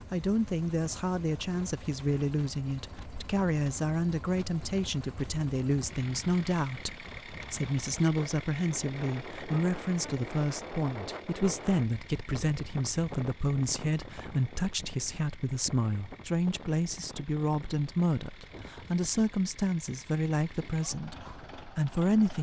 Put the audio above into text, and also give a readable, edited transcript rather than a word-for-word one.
I don't think there's hardly a chance of his really losing it. The carriers are under great temptation to pretend they lose things, no doubt," said Mrs. Nubbles apprehensively, in reference to the first point. It was then that Kit presented himself at the pony's head and touched his hat with a smile. Strange places to be robbed and murdered, under circumstances very like the present, and for anything